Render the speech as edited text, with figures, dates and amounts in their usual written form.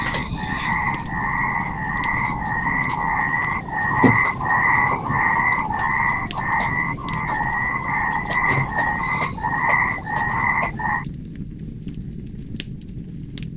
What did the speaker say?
(no speech)